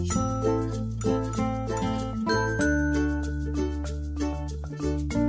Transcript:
(no speech)